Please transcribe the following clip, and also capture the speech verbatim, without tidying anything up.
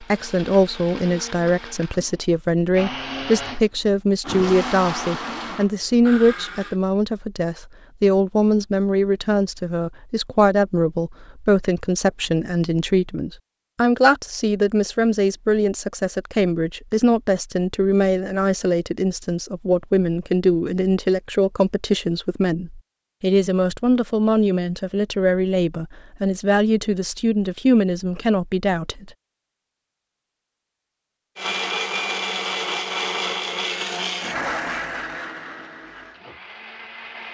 Excellent also in its direct simplicity of rendering is the picture of Miss Juliet Darcy, and the scene in which, at the moment of her death, the old woman's memory returns to her is quite admirable, both in conception and in treatment. I am glad to see that Miss Ramsay's brilliant success at Cambridge is not destined to remain an isolated instance of what women can do in intellectual competitions with men. It is a most wonderful monument of literary labor, and its value to the student of humanism cannot be doubted.